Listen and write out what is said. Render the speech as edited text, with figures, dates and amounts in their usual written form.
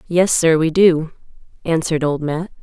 "Yes, sir, we do," answered Old Matt.